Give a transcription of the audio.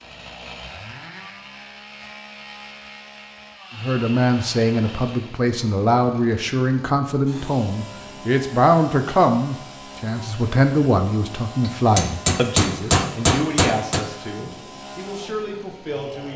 heard a man saying in a public place in a loud, reassuring, confident tone, "It's bound to come." Chances were 10 to 1 he was talking of flying. Of Jesus and do what he asks us to, he will surely fulfill to